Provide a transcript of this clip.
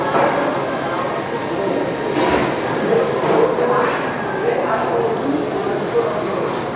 (no speech)